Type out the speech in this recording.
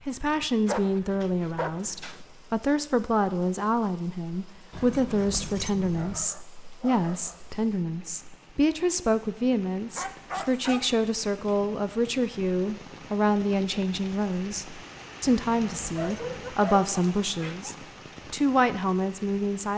His passions being thoroughly aroused, a thirst for blood was allied in him with a thirst for tenderness. Yes, tenderness. Beatrice spoke with vehemence. Her cheek showed a circle of richer hue around the unchanging rose. In time to see, above some bushes, 2 white helmets moving side